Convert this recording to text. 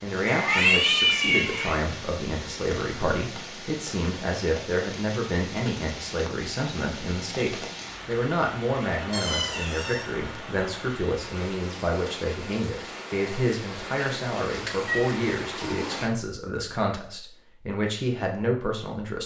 In the reaction which succeeded the triumph of the anti-slavery party, it seemed as if there had never been any anti-slavery sentiment in the state. They were not more magnanimous in their victory than scrupulous in the means by which they had gained it. Gave his entire salary for 4 years to the expenses of this contest, in which he had no personal interest